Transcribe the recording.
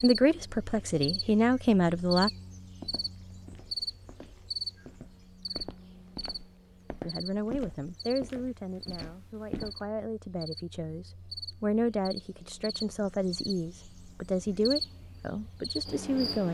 In the greatest perplexity, he now came out of the last had run away with him. There is the lieutenant now, who might go quietly to bed if he chose, where no doubt he could stretch himself at his ease. But does he do it? Oh, but just as he was going,